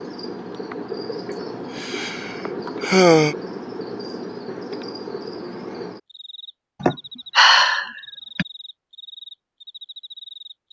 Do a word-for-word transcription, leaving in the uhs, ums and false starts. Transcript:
(no speech)